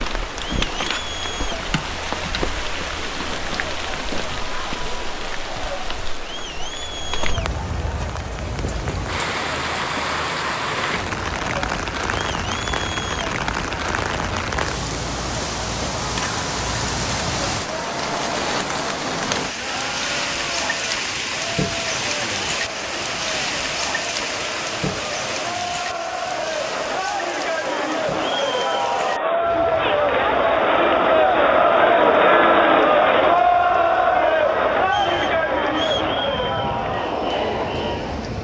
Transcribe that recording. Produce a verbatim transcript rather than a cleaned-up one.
(no speech)